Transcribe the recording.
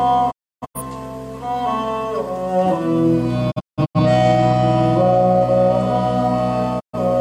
(no speech)